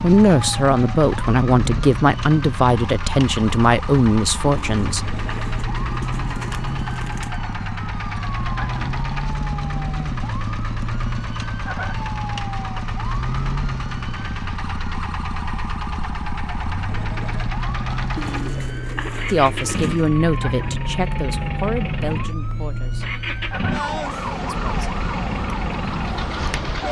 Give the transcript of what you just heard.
or nurse her on the boat when I want to give my undivided attention to my own misfortunes. The office gave you a note of it to check those horrid Belgian porters.